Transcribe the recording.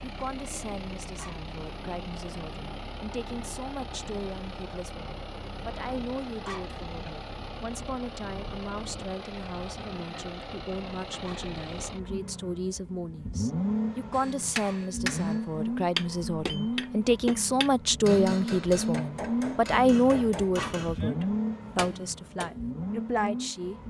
"You condescend, Mr. Sanford," cried Mrs. Horton, "in taking so much to a young heedless woman. But I know you do it for her good." Once upon a time, a mouse dwelt in the house of a merchant who owned much merchandise and read stories of Monies. "You condescend, Mr. Sanford," cried Mrs. Horton, "in taking so much to a young heedless woman. But I know you do it for her good." "Thou dost to fly," replied she,